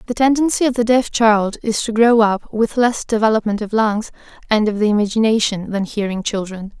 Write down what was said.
The tendency of the deaf child is to grow up with less development of lungs and of the imagination than hearing children.